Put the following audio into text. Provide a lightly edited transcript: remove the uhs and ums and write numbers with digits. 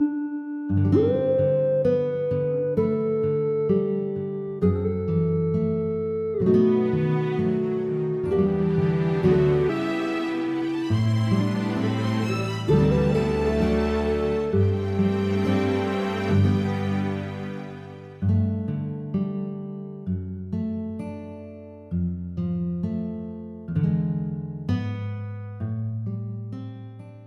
(no speech)